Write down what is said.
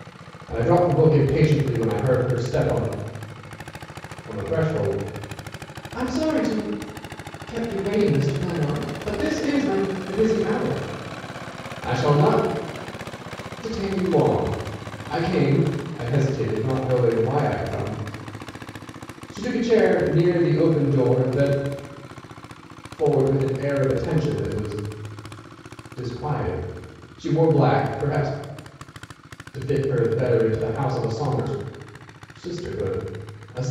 And I dropped the book impatiently when I heard her step on the threshold. I'm sorry to keep you waiting, Mr. Glenmore, but this is a busy hour. I shall not detain you long. I hesitated, not knowing why I had come. She took a chair near the open door and bent forward with an air of attention that was disquieting. She wore black, perhaps to fit her better into the house of a somber sisterhood.